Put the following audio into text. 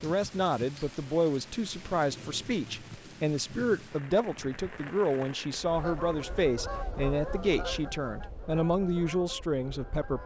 The rest nodded, but the boy was too surprised for speech, and the spirit of deviltry took the girl when she saw her brother's face, and at the gate she turned, and among the usual strings of pepper